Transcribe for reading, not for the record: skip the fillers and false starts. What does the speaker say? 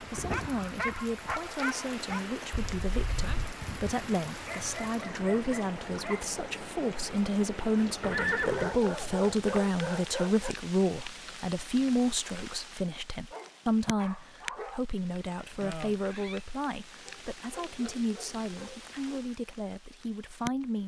For some time it appeared quite uncertain which would be the victor, but at length the stag drove his antlers with such force into his opponent's body that the bull fell to the ground with a terrific roar, and a few more strokes finished him. Some time, hoping no doubt for a favourable reply, but as I continued silent he angrily declared that he would find me